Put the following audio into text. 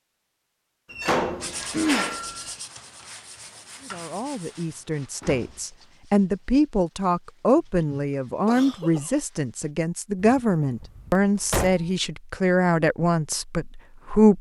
Are all the eastern states, and the people talk openly of armed resistance against the government. Burns said he should clear out at once, but who